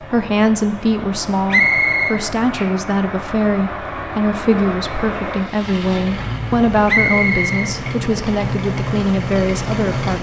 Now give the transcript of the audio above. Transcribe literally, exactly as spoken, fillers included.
Her hands and feet were small, her stature was that of a fairy, and her figure was perfect in every way. She went about her own business, which was connected with the cleaning of various other apartments